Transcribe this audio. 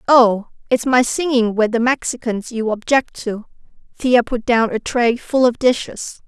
Oh, it's my singing with the Mexicans you object to. Thea put down a tray full of dishes.